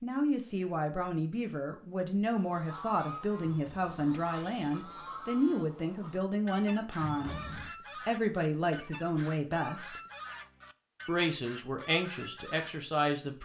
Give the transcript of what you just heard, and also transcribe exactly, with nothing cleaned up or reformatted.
Now you see why Brownie Beaver would no more have thought of building his house on dry land than you would think of building one in a pond. Everybody likes his own way best. Races were anxious to exercise the